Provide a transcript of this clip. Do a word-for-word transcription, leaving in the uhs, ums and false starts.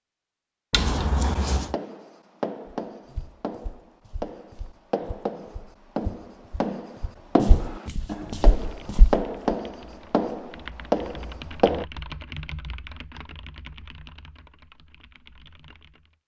(no speech)